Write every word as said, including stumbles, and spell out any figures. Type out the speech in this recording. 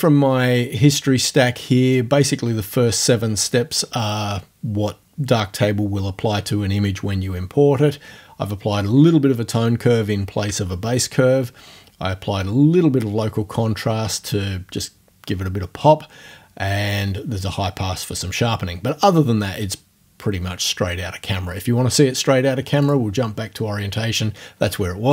from my history stack here, basically the first seven steps are what Darktable will apply to an image when you import it. I've applied a little bit of a tone curve in place of a base curve. I applied a little bit of local contrast to just give it a bit of pop, and there's a high pass for some sharpening. But other than that, it's pretty much straight out of camera. If you want to see it straight out of camera, we'll jump back to orientation. That's where it was.